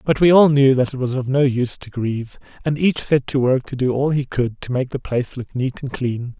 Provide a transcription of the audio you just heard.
But we all knew that it was of no use to grieve, and each set to work to do all he could to make the place look neat and clean.